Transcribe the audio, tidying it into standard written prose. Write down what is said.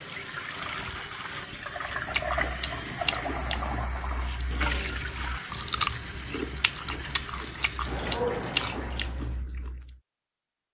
(no speech)